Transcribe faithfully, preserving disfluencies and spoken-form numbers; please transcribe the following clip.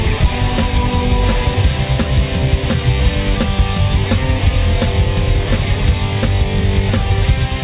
(no speech)